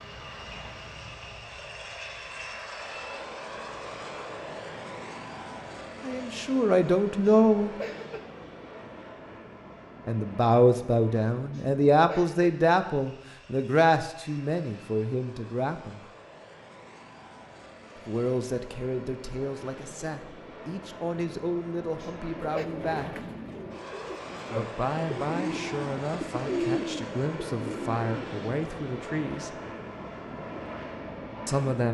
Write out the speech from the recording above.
I am sure I don't know. And the boughs bow down, and the apples they dapple, the grass too many for him to grapple. Squirrels that carried their tails like a sack, each on his own little humpy browny back. But by and by, sure enough, I catched a glimpse of fire away through the trees. Some of them